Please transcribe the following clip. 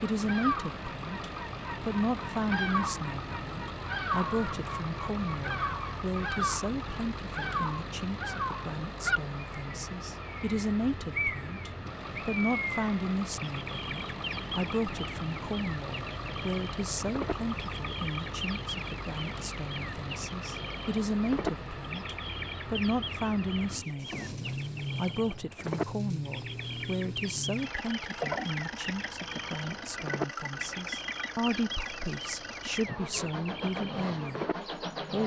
It is a native bird, but not found in this neighbourhood. I brought it from Cornwall, where it is so plentiful in the chinks of the granite stone fences. It is a native plant, but not found in this neighbourhood. I brought it from Cornwall, where it is so plentiful in the chinks of the granite stone fences. It is a native plant, but not found in this neighbourhood. I brought it from Cornwall, where it is so plentiful in the chinks of the granite stone fences. Hardy poppies should be sown even earlier.